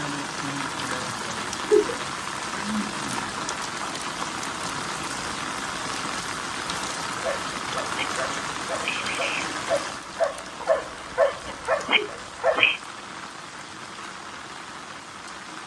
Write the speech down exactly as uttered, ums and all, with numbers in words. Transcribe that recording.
(no speech)